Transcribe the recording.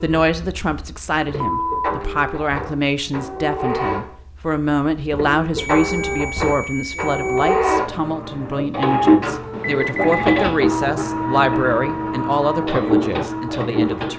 The noise of the trumpets excited him. The popular acclamations deafened him. For a moment, he allowed his reason to be absorbed in this flood of lights, tumult, and brilliant images. They were to forfeit their recess, library, and all other privileges until the end of the term.